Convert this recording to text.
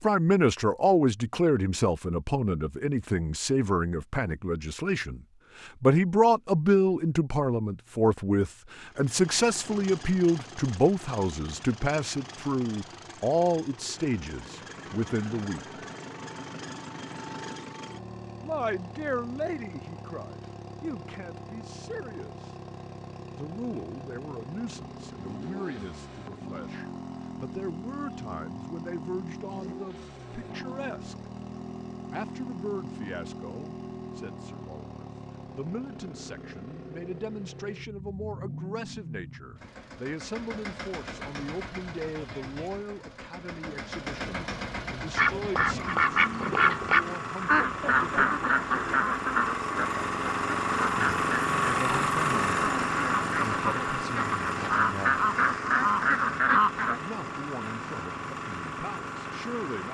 Prime Minister always declared himself an opponent of anything savoring of panic legislation, but he brought a bill into Parliament forthwith and successfully appealed to both houses to pass it through all its stages within the week. "My dear lady," he cried, "you can't be serious." As a rule, they were a nuisance and a weariness to the flesh, but there were times when they verged on the picturesque. "After the bird fiasco," said Sir Walworth, "the militant section made a demonstration of a more aggressive nature. They assembled in force on the opening day of the Royal Academy Exhibition and destroyed some 300. Not the one in front of Buckingham Palace, surely not.